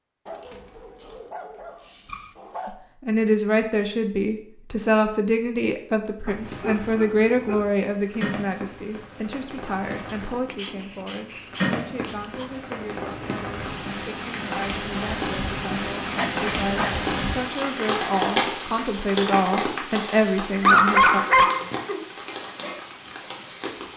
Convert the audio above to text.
And it is right there should be, to set off the dignity of the prince, and for the greater glory of the king's majesty. Interest retired, and poetry came forward, in which he had gone through the figures of candles, fixing his eyes on the nectar of the temple, recited, Sancho observed all, contemplated all, and everything went in his heart.